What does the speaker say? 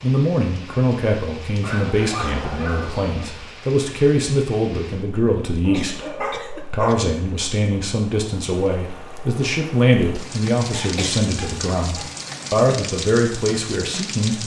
In the morning, Colonel Capital came from the base camp in one of the planes that was to carry Smith Oldwick and the girl to the east. Tarzan was standing some distance away as the ship landed and the officer descended to the ground. "We are at the very place we are seeking,"